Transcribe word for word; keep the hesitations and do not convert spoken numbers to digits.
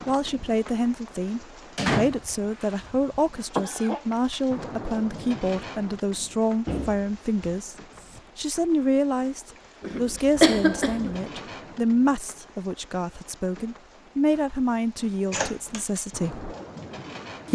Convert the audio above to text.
While she played the Händel theme, and played it so that a whole orchestra seemed marshalled upon the keyboard under those strong, firm fingers, she suddenly realized, though scarcely understanding it, the must of which Garth had spoken, and made up her mind to yield to its necessity.